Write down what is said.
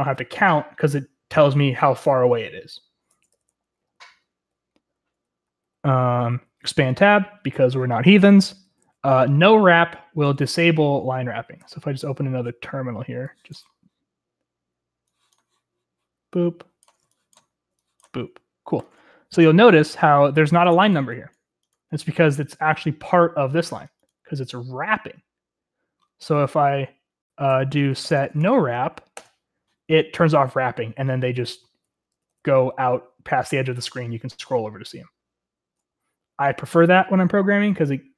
don't have to count because it tells me how far away it is. Expand tab because we're not heathens. No wrap will disable line wrapping. So if I just open another terminal here, just boop, boop. Cool. So you'll notice how there's not a line number here. It's because it's actually part of this line because it's wrapping. So if I do set no wrap, it turns off wrapping, and then they just go out past the edge of the screen. You can scroll over to see them. I prefer that when I'm programming because it